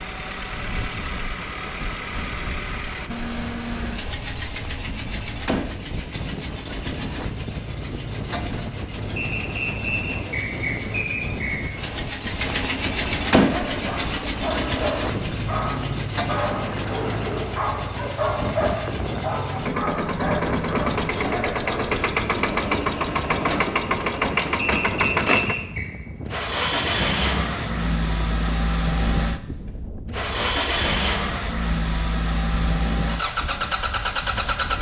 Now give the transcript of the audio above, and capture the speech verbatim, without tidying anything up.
(no speech)